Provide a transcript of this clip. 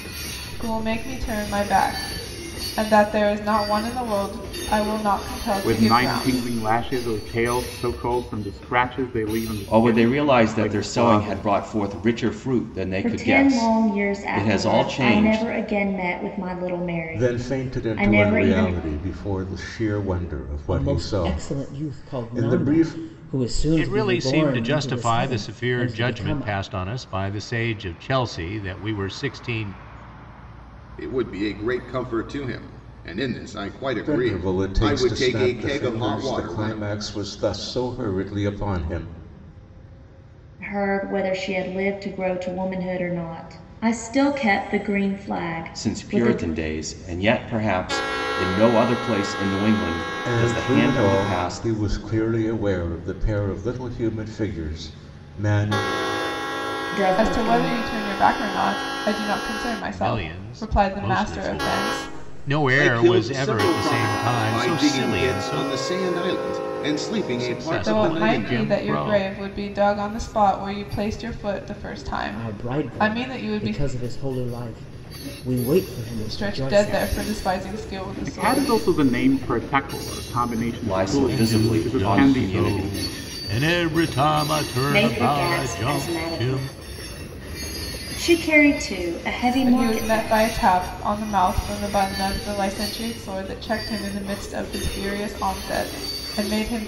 who will make me turn my back, and that there is not one in the world I will not compel to give ground. With 9 tingling lashes or tails so called from the scratches they leave on the skin. Or when they realized that their sowing had brought forth richer fruit than they could guess. For 10 long years after it has all changed. I never again met with my little Mary. Then fainted into unreality before the sheer wonder of what he saw. Excellent youth called in the brief. It really seemed to justify the severe judgment passed on us by the sage of Chelsea that we were 16. It would be a great comfort to him, and in this I quite agree. I would take a keg of hot water. The climax was thus so hurriedly upon him. Heard whether she had lived to grow to womanhood or not. I still kept the green flag. Since Puritan days, and yet perhaps in no other place in New England does the hand of the past. He was clearly aware of the pair of little human figures, man. As to whether you turn your back or not, I do not concern myself, replied the master of fence. No air was ever at the same time so silly and so on the sand island and sleeping a part of the night. Though it might be that your grave would be dug on the spot where you placed your foot the first time. I mean that you would be because of his holy life. We wait for him to stretch dead there for despising skill with the sword. Cat is also the name for a tackle, a combination of so visibly on community. And every time I turn about, I jump him. She carried, too, a heavy market. He was met by a tap on the mouth from the button of the licentiate sword that checked him in the midst of his furious onset, and made him